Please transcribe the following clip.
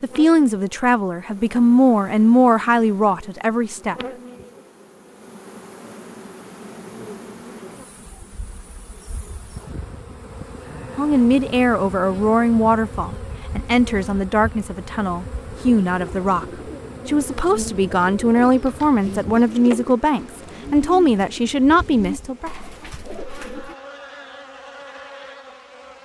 The feelings of the traveler have become more and more highly wrought at every step. Hung in mid-air over a roaring waterfall, and enters on the darkness of a tunnel hewn out of the rock. She was supposed to be gone to an early performance at one of the musical banks, and told me that she should not be missed till breakfast.